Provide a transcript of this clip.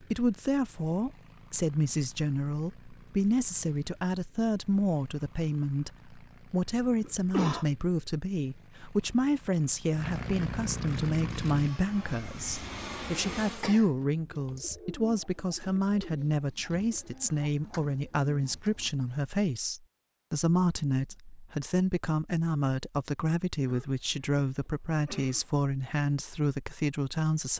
It would therefore, said Mrs. General, be necessary to add a third more to the payment, whatever its amount may prove to be, which my friends here have been accustomed to make to my bankers. If she had few wrinkles, it was because her mind had never traced its name or any other inscription on her face. The martinet had then become enamoured of the gravity with which she drove the proprieties 4 in hand through the Cathedral Towns